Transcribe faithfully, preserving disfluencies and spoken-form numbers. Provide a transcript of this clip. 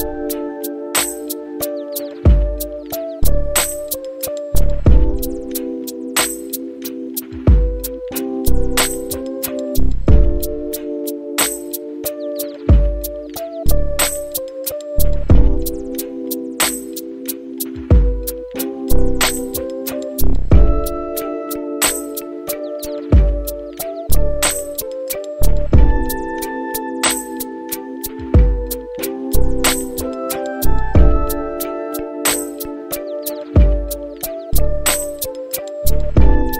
(no speech)